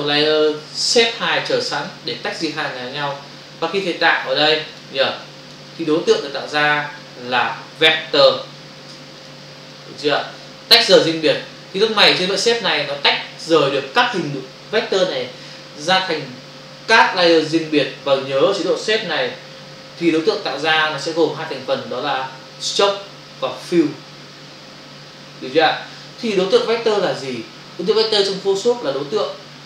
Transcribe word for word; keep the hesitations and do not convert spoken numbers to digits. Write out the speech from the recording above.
layer xếp hai chờ sẵn để tách riêng hai này nhau. Và khi thầy tạo ở đây nhờ, thì đối tượng được tạo ra là vector, được chưa? Tách rời riêng biệt. Thì lúc này trên loại xếp này nó tách rời được các hình vector này ra thành các layer riêng biệt. Và nhớ chế độ xếp này thì đối tượng tạo ra nó sẽ gồm hai thành phần, đó là stroke và fill, được chưa? Thì đối tượng vector là gì? Đối tượng vector trong Photoshop là đối tượng